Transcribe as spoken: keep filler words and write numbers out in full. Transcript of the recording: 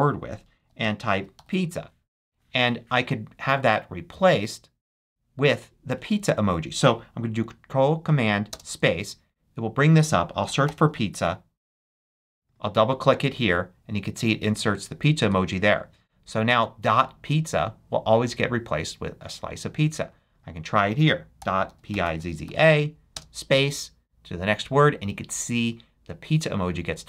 word with and type pizza. And I could have that replaced with the pizza emoji. So I'm going to do Control Command Space. It will bring this up. I'll search for pizza. I'll double click it here and you can see it inserts the pizza emoji there. So now dot pizza will always get replaced with a slice of pizza. I can try it here. Dot P I Z Z A space to the next word and you can see the pizza emoji gets